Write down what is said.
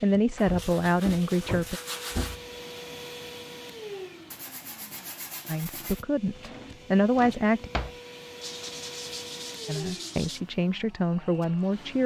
and then he set up a loud and angry chirping, who couldn't, and otherwise acting. She changed her tone for one more cheer.